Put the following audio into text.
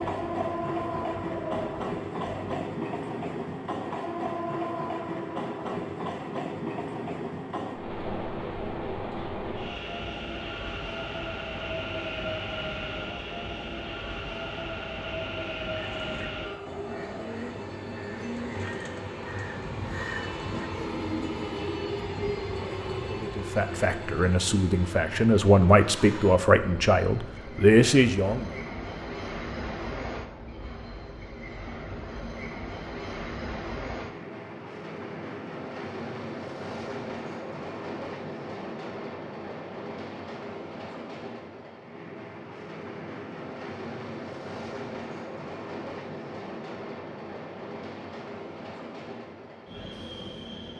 Fat factor in a soothing fashion, as one might speak to a frightened child. This is young.